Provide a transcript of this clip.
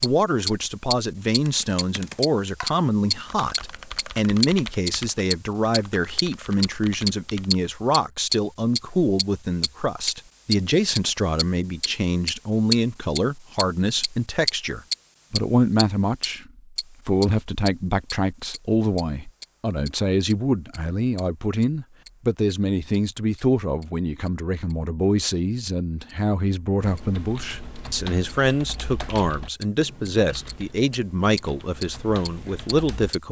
The waters which deposit vein stones and ores are commonly hot, and in many cases they have derived their heat from intrusions of igneous rock still uncooled within the crust. The adjacent strata may be changed only in color, hardness, and texture. But it won't matter much, for we'll have to take backtracks all the way. I don't say as you would, Ailey, I put in, but there's many things to be thought of when you come to reckon what a boy sees and how he's brought up in the bush. And his friends took arms and dispossessed the aged Michael of his throne with little difficulty.